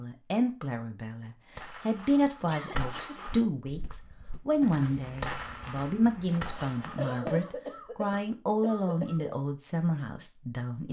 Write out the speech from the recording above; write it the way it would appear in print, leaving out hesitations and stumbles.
and Clarabella had been at Five Oaks 2 weeks when one day Bobby McGinnis found Margaret crying all alone in the old summer house down